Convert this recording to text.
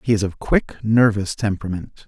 He is of quick, nervous temperament.